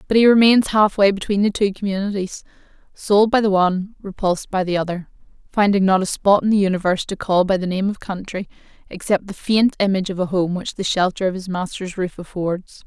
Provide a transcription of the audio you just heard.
but he remains halfway between the two communities, sold by the one, repulsed by the other, finding not a spot in the universe to call by the name of country, except the faint image of a home which the shelter of his master's roof affords.